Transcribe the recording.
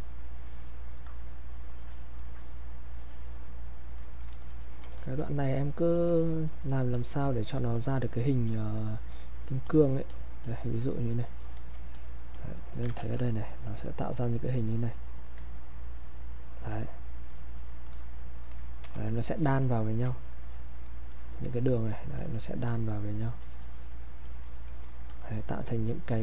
Cái đoạn này em cứ làm sao để cho nó ra được cái hình kim cương ấy. Đây, ví dụ như này. Đấy, nên thấy ở đây này, nó sẽ tạo ra những cái hình như này. Đấy. Đấy, nó sẽ đan vào với nhau. Những cái đường này, đấy, nó sẽ đan vào với nhau. Đấy, tạo thành những cái